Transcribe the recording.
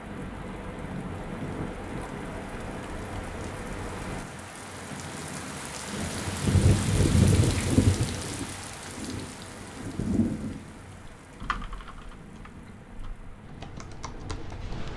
(no speech)